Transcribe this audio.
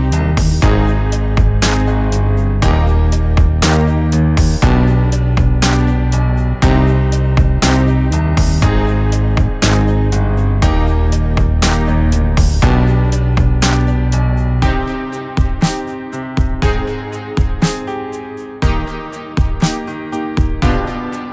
(no speech)